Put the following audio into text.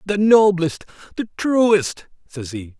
the noblest, the truest," says he.